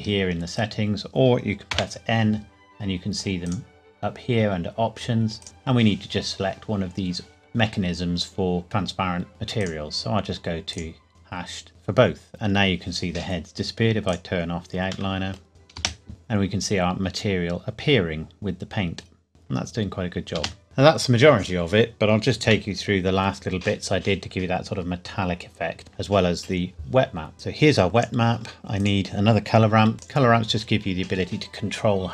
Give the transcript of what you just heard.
here in the settings, or you can press N and you can see them up here under options, and we need to just select one of these mechanisms for transparent materials. So I'll just go to hashed for both, and now you can see the heads disappeared if I turn off the outliner, and we can see our material appearing with the paint, and that's doing quite a good job. Now that's the majority of it, but I'll just take you through the last little bits I did to give you that sort of metallic effect, as well as the wet map. So here's our wet map. I need another color ramp. Color ramps just give you the ability to control